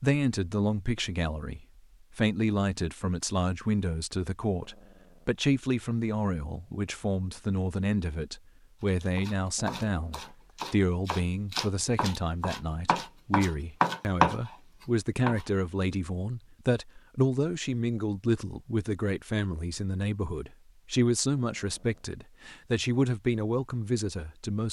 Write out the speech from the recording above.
They entered the long picture gallery, faintly lighted from its large windows to the court, but chiefly from the oriel which formed the northern end of it, where they now sat down, the Earl being, for the second time that night, weary. However, was the character of Lady Vaughan, that, although she mingled little with the great families in the neighbourhood, she was so much respected that she would have been a welcome visitor to most